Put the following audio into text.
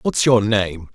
What's your name?